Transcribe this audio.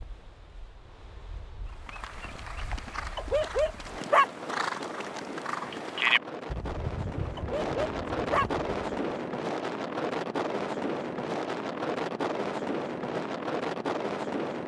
(no speech)